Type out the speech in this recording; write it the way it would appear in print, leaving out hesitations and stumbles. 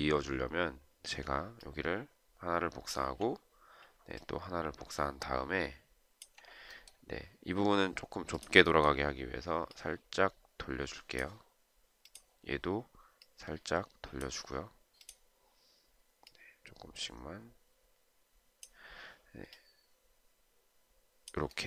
이어주려면 제가 여기를 하나를 복사하고 또 하나를 복사한 다음에 이 부분은 조금 좁게 돌아가게 하기 위해서 살짝 돌려줄게요. 얘도 살짝 돌려주고요. 조금씩만 이렇게